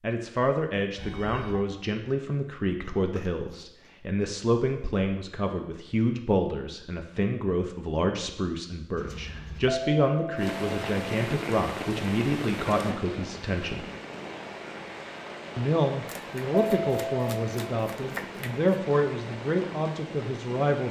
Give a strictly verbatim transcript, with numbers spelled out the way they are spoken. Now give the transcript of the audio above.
At its farther edge, the ground rose gently from the creek toward the hills, and this sloping plain was covered with huge boulders and a thin growth of large spruce and birch. Just beyond the creek was a gigantic rock which immediately caught Mukoki's attention. Milne, the elliptical form was adopted, and therefore it was the great object of his arrival